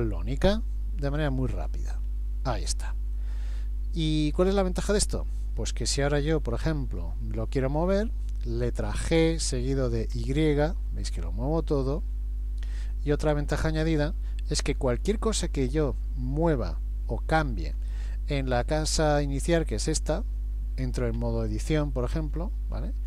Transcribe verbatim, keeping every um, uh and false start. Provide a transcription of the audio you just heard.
lónica de manera muy rápida. Ahí está. ¿Y cuál es la ventaja de esto? Pues que si ahora yo, por ejemplo, lo quiero mover, letra G seguido de Y, veis que lo muevo todo. Y otra ventaja añadida es que cualquier cosa que yo mueva o cambie en la casa inicial, que es esta, entro en modo edición, por ejemplo, ¿vale?